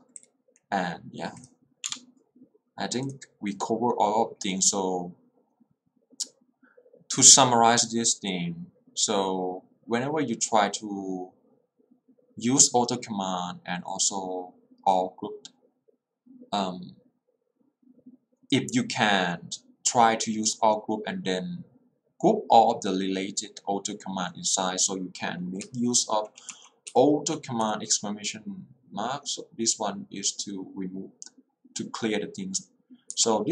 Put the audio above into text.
And yeah, I think we cover all of things. So to summarize this thing, so whenever you try to use auto command and also all group, if you can try to use all group and then group all of the related auto command inside, so you can make use of auto command exclamation mark. So this one is to remove, to clear the things. So